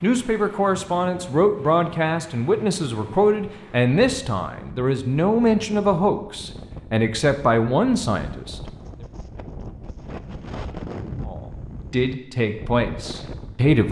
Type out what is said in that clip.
Newspaper correspondents wrote, broadcast, and witnesses were quoted, and this time there is no mention of a hoax, and except by one scientist, all did take place.